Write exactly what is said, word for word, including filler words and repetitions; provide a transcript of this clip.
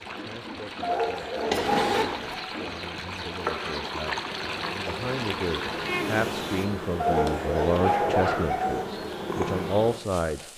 Behind it is half-screen programs by large chestnut trees, which on all sides